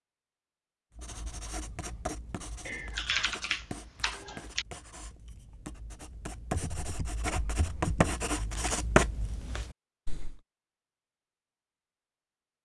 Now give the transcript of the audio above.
(no speech)